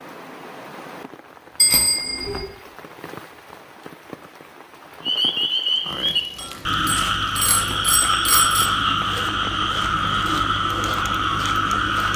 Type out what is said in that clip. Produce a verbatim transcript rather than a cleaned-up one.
(no speech)